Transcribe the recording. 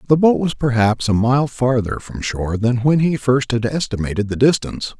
The boat was perhaps a mile farther from shore than when he first had estimated the distance.